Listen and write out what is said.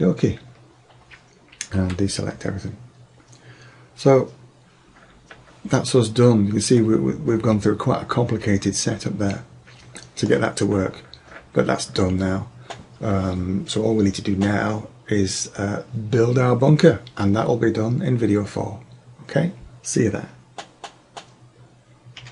Okay, and deselect everything. So that's us done. You can see we've gone through quite a complicated setup there to get that to work, but that's done now. So all we need to do now is build our bunker, and that will be done in video 4. Okay, see you there.